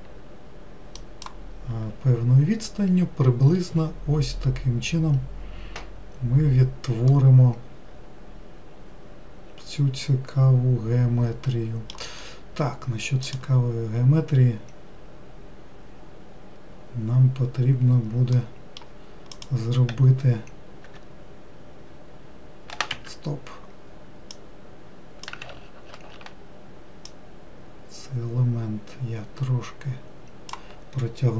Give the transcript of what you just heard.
певною відстанню, приблизно ось таким чином ми відтворимо цю цікаву геометрію. Так, насчет цікавої геометрії нам потрібно буде зробити стоп. Цей елемент я трошки протягну